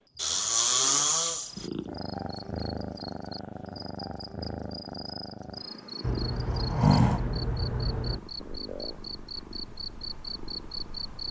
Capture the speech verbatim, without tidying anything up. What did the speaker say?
(no speech)